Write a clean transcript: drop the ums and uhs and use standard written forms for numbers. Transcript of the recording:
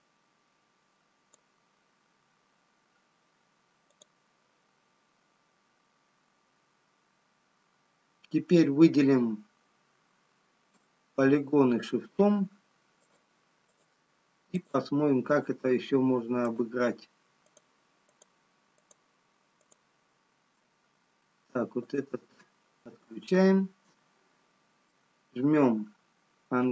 Теперь выделим полигоны шифтом и посмотрим, как это еще можно обыграть. Так, вот этот отключаем. Жмем